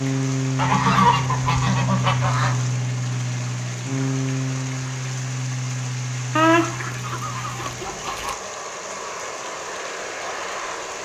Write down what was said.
(no speech)